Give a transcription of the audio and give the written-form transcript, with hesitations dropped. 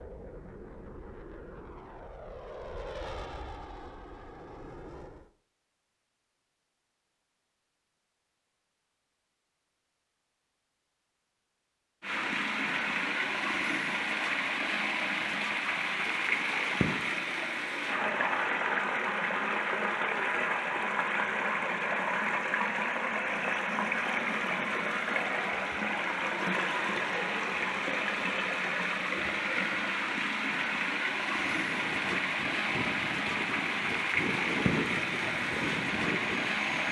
(no speech)